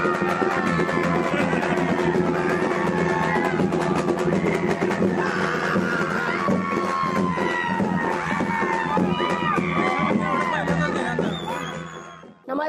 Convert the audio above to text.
(no speech)